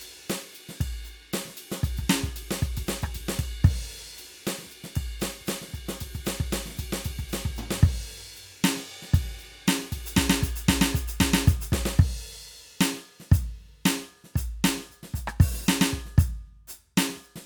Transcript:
(no speech)